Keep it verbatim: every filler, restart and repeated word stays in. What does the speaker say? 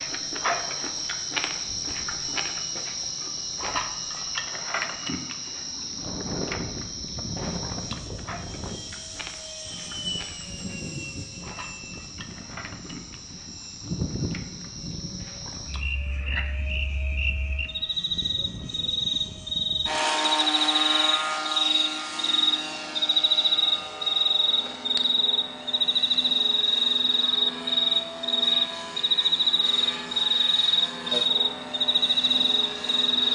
(no speech)